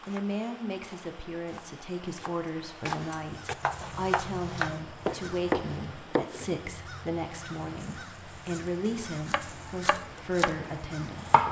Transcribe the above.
When a man makes his appearance to take his orders for the night, I tell him to wake me at 6 the next morning and release him for further attendance.